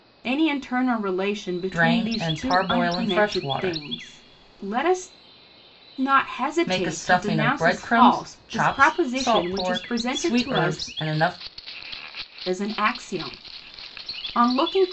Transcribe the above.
any internal relation between these two unconnected things. Let us not hesitate to denounce as false this proposition which is presented to us and enough as an axiom. On looking